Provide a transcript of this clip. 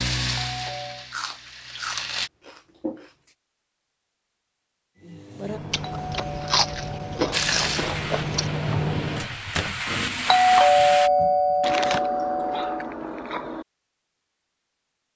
(no speech)